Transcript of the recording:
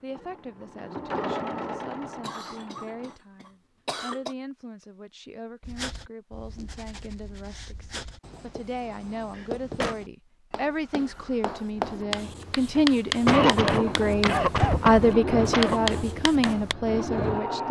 The effect of this agitation was a sudden sense of being very tired, under the influence of which she overcame her scruples and sank into the rustic seat. But today I know on good authority. Everything's clear to me today, continued immitigably grave, either because he thought it becoming in a place over which